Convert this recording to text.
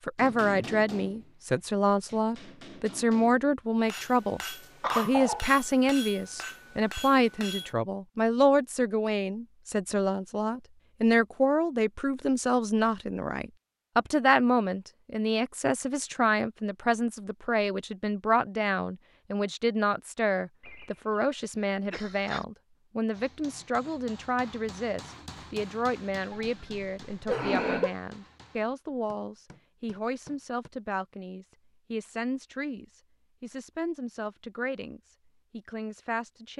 "Forever I dread me," said Sir Launcelot, "that Sir Mordred will make trouble, though he is passing envious, and applieth him to trouble." "My lord Sir Gawain," said Sir Launcelot, "in their quarrel they proved themselves not in the right." Up to that moment, in the excess of his triumph in the presence of the prey which had been brought down and which did not stir, the ferocious man had prevailed. When the victim struggled and tried to resist, the adroit man reappeared and took the upper hand. He scales the walls, he hoists himself to balconies, he ascends trees, he suspends himself to gratings, he clings fast to